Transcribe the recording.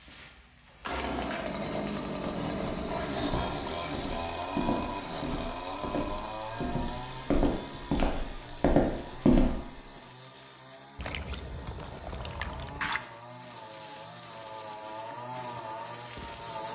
(no speech)